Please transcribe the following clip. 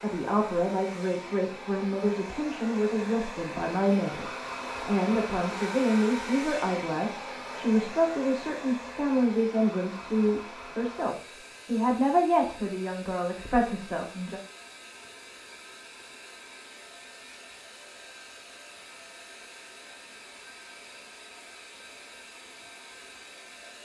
At the opera, my great-great-grandmother's attention was arrested by my nephew, and upon surveying me through her eyeglass, she was struck with a certain family resemblance to herself. He had never yet heard a young girl express herself in just...